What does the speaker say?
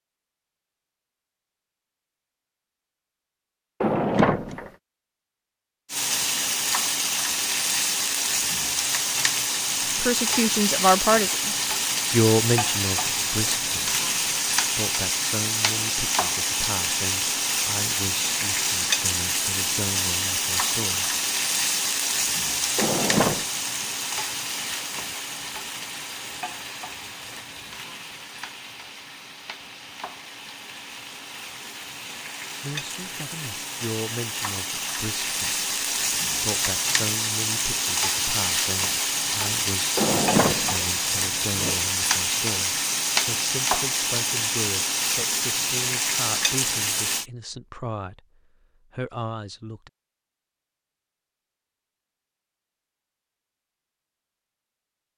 Persecutions of our partisans. Your mention of Bristol brought back so many pictures of the past, and I was looking for the going on with my story. Your mention of Bristol brought back so many pictures of the past, and I was going on with my story. The simply spoken words set Christina's heart beating with innocent pride. Her eyes looked